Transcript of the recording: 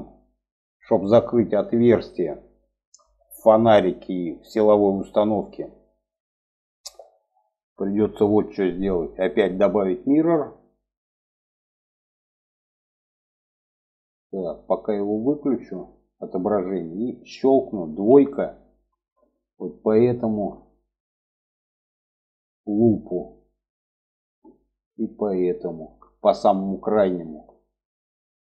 чтобы закрыть отверстие в фонарике и в силовой установке, придется вот что сделать. Опять добавить миррор. Так, пока его выключу, отображение, и щелкну двойка вот по этому лупу и по этому, по самому крайнему.